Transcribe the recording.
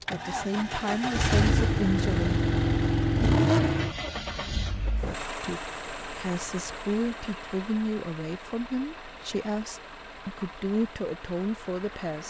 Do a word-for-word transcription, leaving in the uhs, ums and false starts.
At the same time, a sense of injury. Has his cruelty driven you away from him? She asked. He could do to atone for the past.